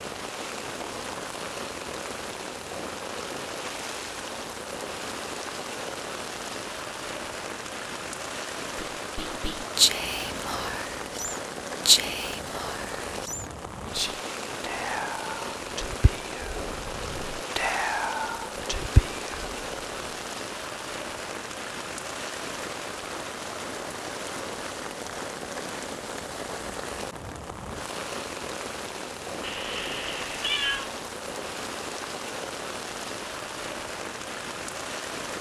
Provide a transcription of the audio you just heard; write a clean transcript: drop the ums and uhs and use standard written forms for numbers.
(no speech)